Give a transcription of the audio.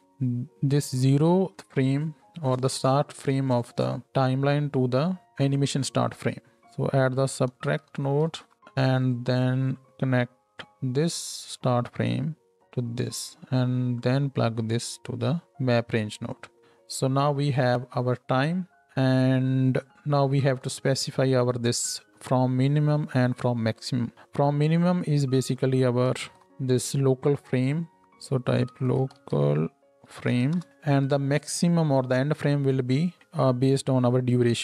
this 0th frame or the start frame of the timeline to the animation start frame. So add the subtract node and then connect this start frame to this and then plug this to the map range node. So now we have our time, and now we have to specify our this from minimum and from maximum. From minimum is basically our this local frame. So type local frame, and the maximum or the end frame will be based on our duration.